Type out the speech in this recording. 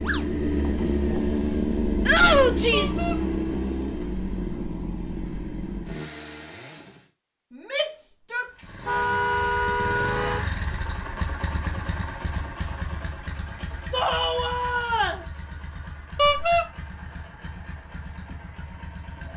Oh, jeez!